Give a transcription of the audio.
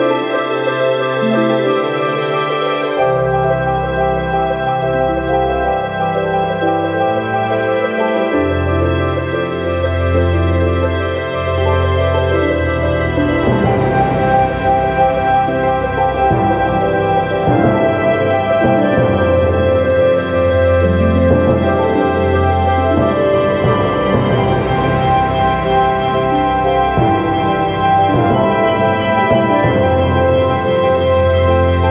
(no speech)